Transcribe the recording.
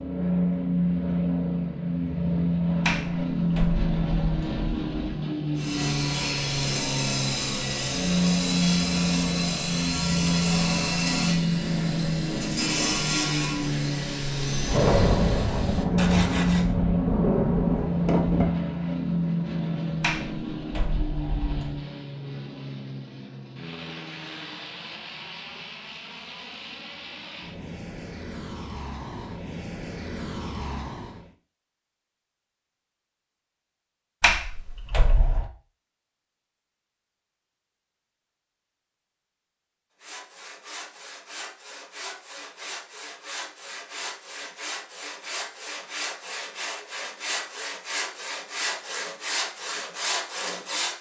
(no speech)